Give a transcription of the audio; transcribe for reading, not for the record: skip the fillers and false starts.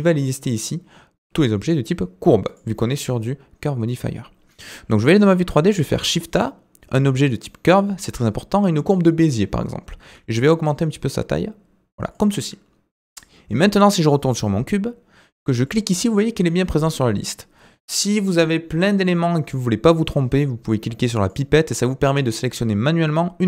je vais lister ici tous les objets de type courbe, vu qu'on est sur du Curve Modifier. Donc je vais aller dans ma vue 3D, je vais faire Shift A, un objet de type curve, c'est très important, et une courbe de Bézier par exemple. Et je vais augmenter un petit peu sa taille, voilà, comme ceci. Et maintenant, si je retourne sur mon cube, que je clique ici, vous voyez qu'il est bien présent sur la liste. Si vous avez plein d'éléments et que vous ne voulez pas vous tromper, vous pouvez cliquer sur la pipette et ça vous permet de sélectionner manuellement une